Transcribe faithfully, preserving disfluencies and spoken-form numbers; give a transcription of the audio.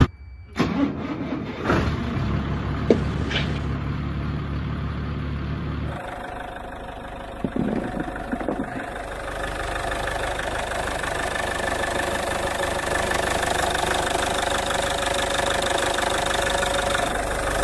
(no speech)